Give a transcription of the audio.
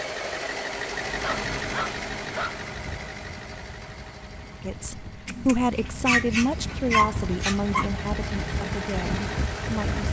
Who had excited much curiosity among the inhabitants of the day, might be